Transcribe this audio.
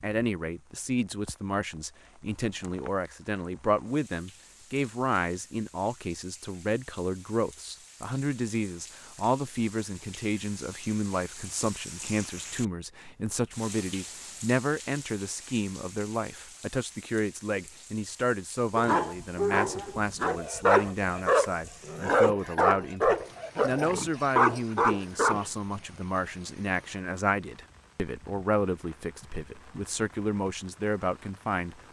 At any rate, the seeds which the Martians, intentionally or accidentally, brought with them gave rise, in all cases, to red-colored growths. 100 diseases, all the fevers and contagions of human life, consumption, cancers, tumors, and such morbidities, never enter the scheme of their life. I touched the curate's leg, and he started so violently that a mass of plaster went sliding down outside and fell with a loud impact. Now, no surviving human being saw so much of the Martians in action as I did. Pivot, or relatively fixed pivot, with circular motions thereabout confined